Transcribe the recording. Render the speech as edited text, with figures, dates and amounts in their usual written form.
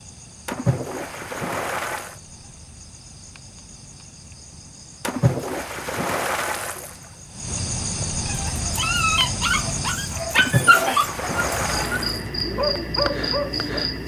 (no speech)